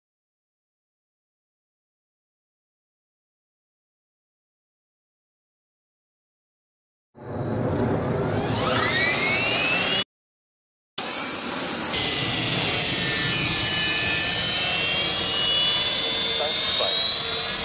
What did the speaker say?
(no speech)